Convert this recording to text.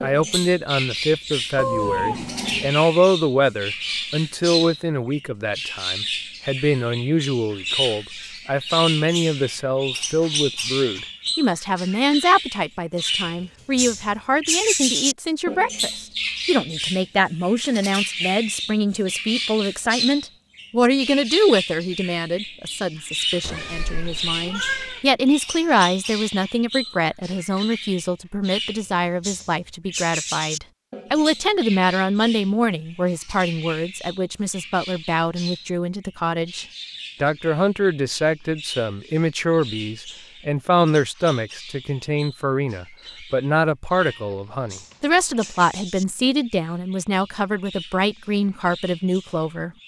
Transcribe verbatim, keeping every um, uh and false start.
I opened it on the fifth of February, and although the weather, until within a week of that time, had been unusually cold, I found many of the cells filled with brood. You must have a man's appetite by this time, for you have had hardly anything to eat since your breakfast. You don't need to make that motion, announced Ned, springing to his feet full of excitement. What are you going to do with her, he demanded, a sudden suspicion entering his mind. Yet in his clear eyes there was nothing of regret at his own refusal to permit the desire of his life to be gratified. I will attend to the matter on Monday morning, were his parting words, at which Missus Butler bowed and withdrew into the cottage. Doctor Hunter dissected some immature bees and found their stomachs to contain farina, but not a particle of honey. The rest of the plot had been seeded down and was now covered with a bright green carpet of new clover.